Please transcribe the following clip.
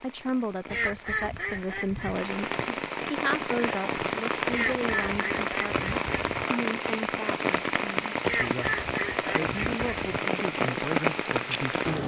I trembled at the first effects of this intelligence. He half rose up, looked eagerly around the apartment, and then sank back next to me. If you look with everything, presence of the deceased